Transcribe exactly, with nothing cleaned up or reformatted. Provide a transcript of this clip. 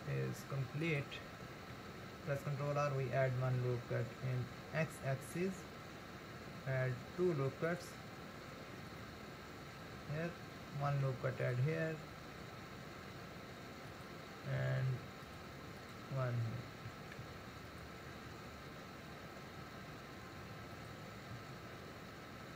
is complete. Press Control R, we add one loop cut in x-axis, add two loop cuts here, one loop cut add here, and one here.